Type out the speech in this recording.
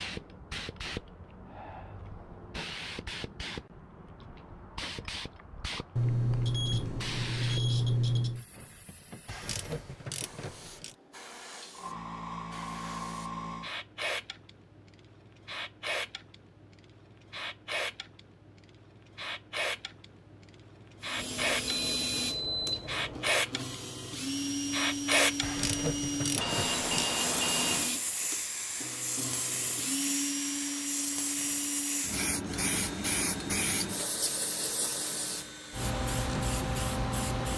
(no speech)